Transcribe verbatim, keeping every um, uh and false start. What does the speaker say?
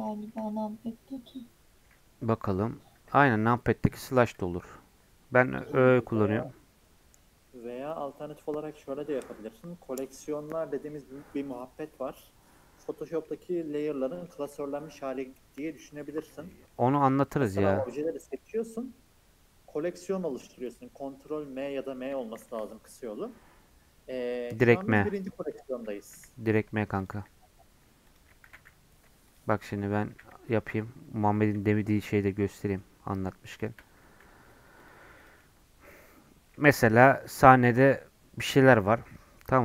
Galiba numpad'deki. Bakalım. Aynen numpad'deki slash da olur. Ben Ö kullanıyorum. Veya alternatif olarak şöyle de yapabilirsin. Koleksiyonlar dediğimiz bir muhabbet var. Photoshop'taki layer'ların klasörlenmiş hali diye düşünebilirsin. Onu anlatırız mesela ya. Objeleri seçiyorsun. Koleksiyon oluşturuyorsun. Kontrol M ya da M olması lazım kısa yolu. Ee, Direkt M. Birinci koleksiyondayız. Direkt M kanka. Bak şimdi ben yapayım. Muhammed'in demediği şeyi de göstereyim anlatmışken. Mesela sahnede bir şeyler var.